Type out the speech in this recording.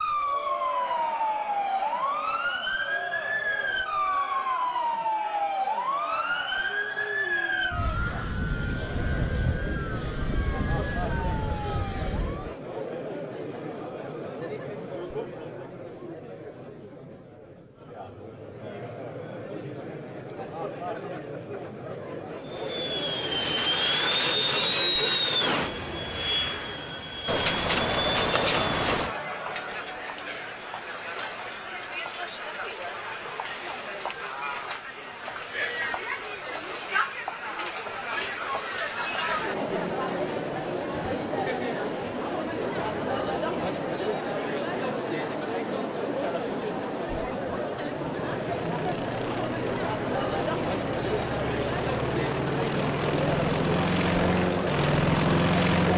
(no speech)